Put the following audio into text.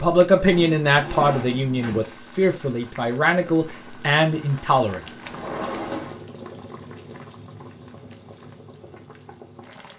Public opinion in that part of the Union was fearfully tyrannical and intolerant.